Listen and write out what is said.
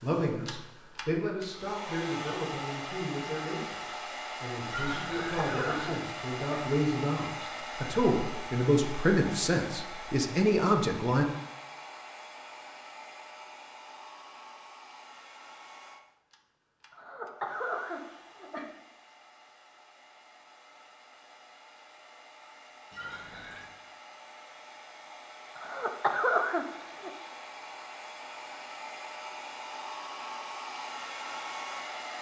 loving us. They let us stop their developing routine with their neighbors, and have patiently applied ever since to adopt ways of ours. A toy, in the most primitive sense, is any object lying